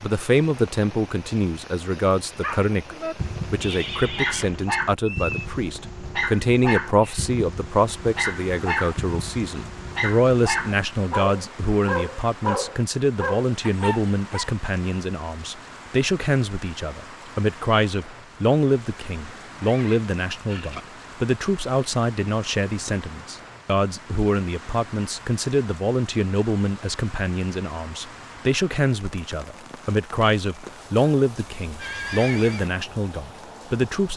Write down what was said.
But the fame of the temple continues as regards the Karanik, which is a cryptic sentence uttered by the priest, containing a prophecy of the prospects of the agricultural season. The Royalist National Guards who were in the apartments considered the volunteer noblemen as companions in arms. They shook hands with each other, amid cries of, "Long live the King! Long live the National Guard!" But the troops outside did not share these sentiments. Guards who were in the apartments considered the volunteer noblemen as companions in arms. They shook hands with each other, amid cries of, "Long live the King! Long live the National Guard!" But the troops